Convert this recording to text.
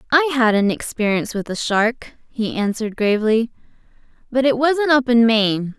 "I had an experience with a shark," he answered gravely. "But it wasn't up in Maine.